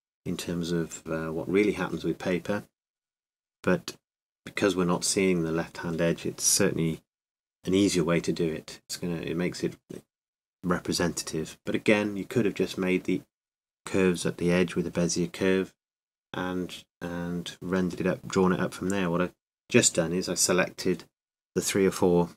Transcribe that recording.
in terms of what really happens with paper, but because we're not seeing the left-hand edge, it's certainly an easier way to do it. It makes it representative. But again, you could have just made the curves at the edge with a Bezier curve and rendered it up, drawn it up from there. What I've just done is I selected the 3 or 4